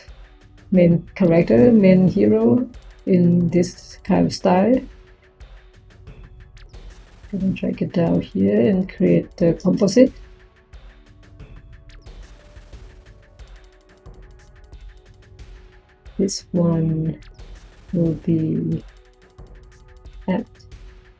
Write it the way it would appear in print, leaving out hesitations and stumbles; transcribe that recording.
main character, main hero in this kind of style. And drag it down here and create the composite. This one will be at